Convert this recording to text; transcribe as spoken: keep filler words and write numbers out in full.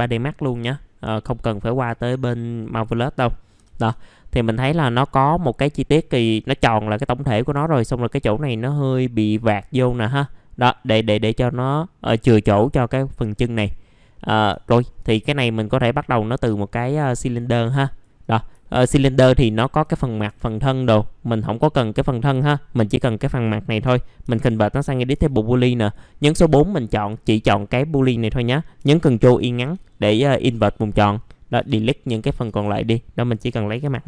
ba D Max luôn nhé, à, không cần phải qua tới bên Marvelous đâu. Đó, thì mình thấy là nó có một cái chi tiết thì nó tròn là cái tổng thể của nó rồi, xong rồi cái chỗ này nó hơi bị vạt vô nè ha. Đó, để để để cho nó uh, chừa chỗ cho cái phần chân này. Uh, rồi thì cái này mình có thể bắt đầu nó từ một cái uh, cylinder ha. Đó, uh, cylinder thì nó có cái phần mặt, phần thân đồ, mình không có cần cái phần thân ha, mình chỉ cần cái phần mặt này thôi. Mình convert nó sang editable boolean nè, nhấn số bốn mình chọn chỉ chọn cái boolean này thôi nhé, nhấn Ctrl Y ngắn để uh, invert vùng tròn. Đó, delete những cái phần còn lại đi. Đó, mình chỉ cần lấy cái mặt